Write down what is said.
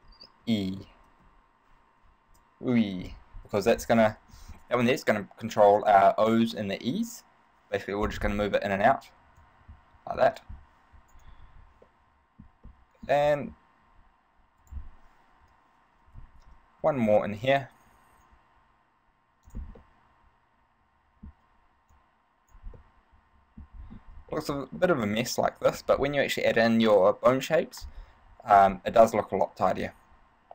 E. Ui. Because that's gonna, that one there is gonna control our O's and the E's. Basically we're just gonna move it in and out. Like that. And one more in here. Looks a bit of a mess like this, but when you actually add in your bone shapes, it does look a lot tidier.